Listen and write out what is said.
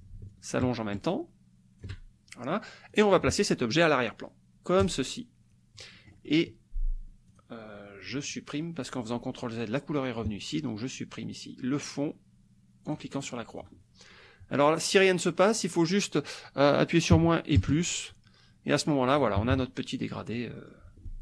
s'allonge en même temps. Voilà. Et on va placer cet objet à l'arrière-plan, comme ceci. Et je supprime, parce qu'en faisant CTRL Z, la couleur est revenue ici, donc je supprime ici le fond en cliquant sur la croix. Alors là, si rien ne se passe, il faut juste appuyer sur moins et plus, et à ce moment-là, voilà, on a notre petit dégradé